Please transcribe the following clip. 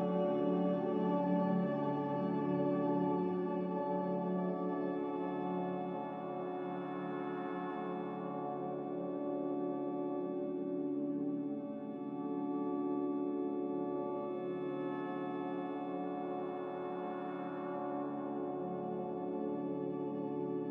(no speech)